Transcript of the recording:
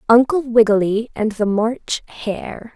Uncle Wiggily and the March Hare.